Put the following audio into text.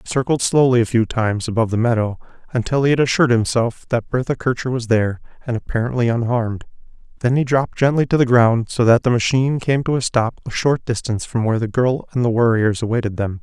circled slowly a few times above the meadow until he had assured himself that Bertha Kircher was there and apparently unharmed. Then he dropped gently to the ground so that the machine came to a stop a short distance from where the girl and the warriors awaited them.